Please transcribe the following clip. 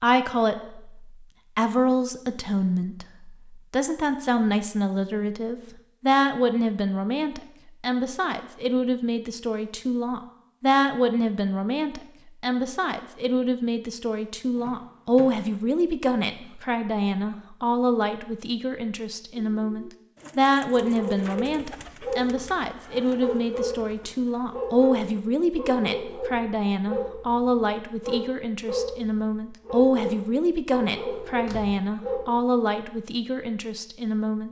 I call it Averil's Atonement. Doesn't that sound nice and alliterative? That wouldn't have been romantic, and besides, it would have made the story too long. Oh, have you really begun it? Cried Diana, all alight with eager interest in a moment. That wouldn't have been romantic, and besides, it would have made the story too long. Oh, have you really begun it? Cried Diana, all alight with eager interest in a moment. Oh, have you really begun it? Cried Diana, all alight with eager interest in a moment.